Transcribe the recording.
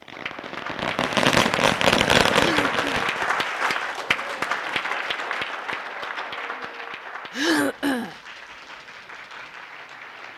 (no speech)